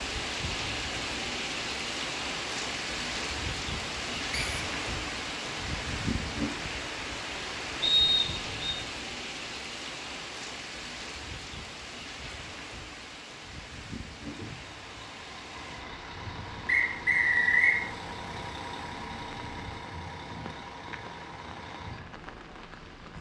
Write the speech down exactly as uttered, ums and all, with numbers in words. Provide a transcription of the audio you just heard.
(no speech)